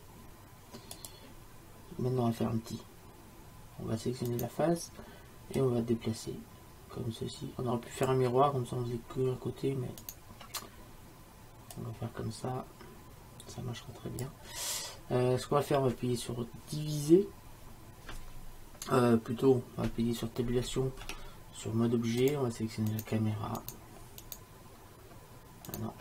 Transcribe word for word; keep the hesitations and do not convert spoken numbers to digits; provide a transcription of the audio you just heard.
Maintenant on va faire un petit. On va sélectionner la face et on va déplacer comme ceci. On aurait pu faire un miroir, comme ça on faisait que un côté, mais on va faire comme ça. Ça marchera très bien. Euh, ce qu'on va faire, on va appuyer sur diviser. Euh, plutôt, on va appuyer sur tabulation, sur mode objet. On va sélectionner la caméra. Ah non,